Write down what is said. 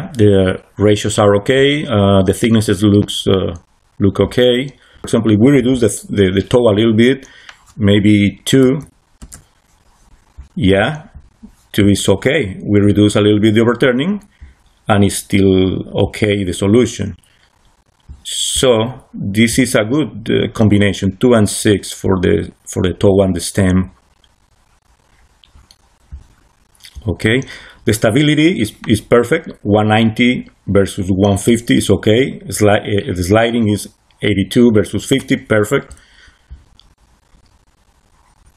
the ratios are okay, the thicknesses look okay. For example, if we reduce the toe a little bit, maybe 2, yeah, 2 is okay. We reduce a little bit the overturning, and it's still okay, the solution. So this is a good combination, 2 and 6 for the toe and the stem. Okay, the stability is perfect. 190 versus 150 is okay. The sliding is 82 versus 50, perfect.